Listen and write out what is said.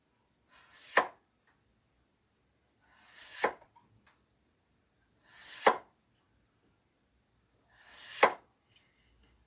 (no speech)